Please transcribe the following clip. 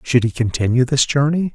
Should he continue this journey?